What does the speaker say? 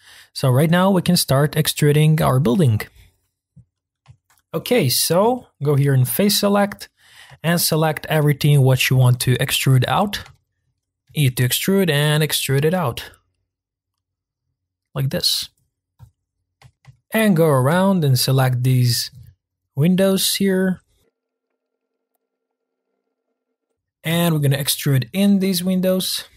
So right now we can start extruding our building. Okay, so go here in face select and select everything what you want to extrude out. E to extrude and extrude it out. Like this. And go around and select these windows here. And we're going to extrude in these windows.